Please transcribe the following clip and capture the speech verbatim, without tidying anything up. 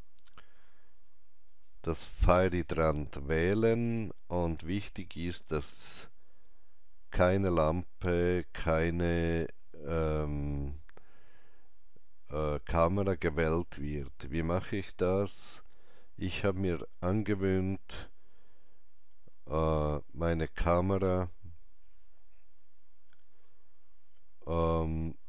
das Feuerhydrant wählen, und wichtig ist, dass keine Lampe, keine ähm, äh, Kamera gewählt wird. Wie mache ich das? Ich habe mir angewöhnt, äh, meine Kamera ähm,